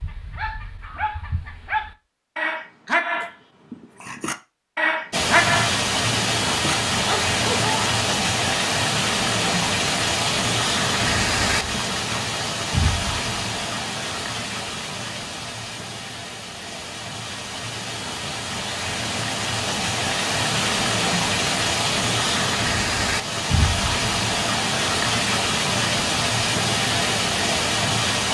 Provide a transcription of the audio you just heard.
(no speech)